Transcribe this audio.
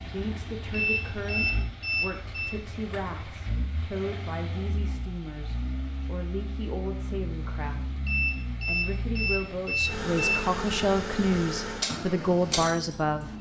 Against the turbid current worked tipsy rafts towed by wheezy steamers or leaky old sailing craft, and rickety rowboats raised cockleshell canoes for the gold bars above.